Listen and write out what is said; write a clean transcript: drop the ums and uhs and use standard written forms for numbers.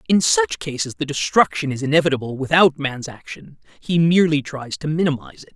In such cases, the destruction is inevitable without man's action. He merely tries to minimize it.